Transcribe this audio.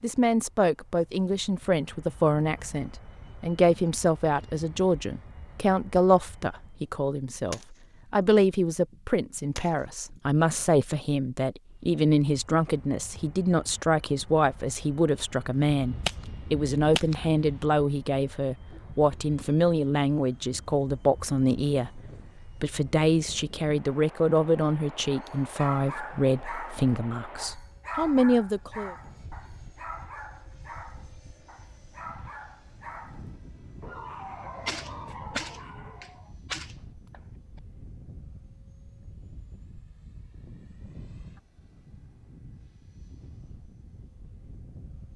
This man spoke both English and French with a foreign accent, and gave himself out as a Georgian. Count Galofta, he called himself. I believe he was a prince in Paris. I must say for him that, even in his drunkenness, he did not strike his wife as he would have struck a man. It was an open-handed blow he gave her, what in familiar language is called a box on the ear. But for days she carried the record of it on her cheek in 5 red finger marks. How many of the clerks?